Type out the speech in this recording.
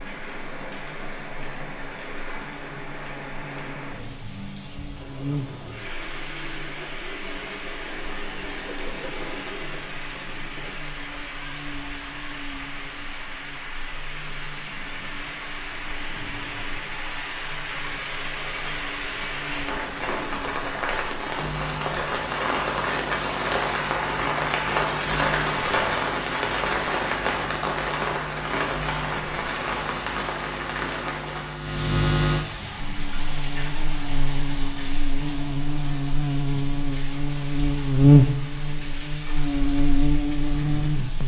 (no speech)